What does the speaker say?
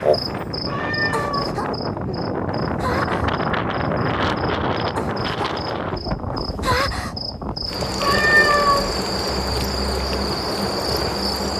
(no speech)